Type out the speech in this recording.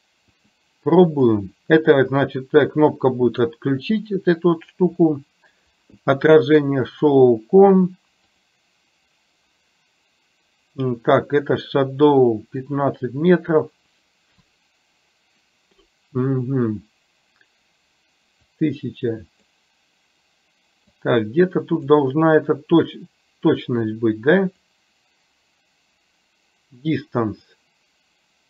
Пробуем. Это значит, кнопка будет отключить вот эту вот штуку. Отражение Show Con. Так, это Shadow 15 метров. 1000. Так, где-то тут должна эта точность быть, да? Distance.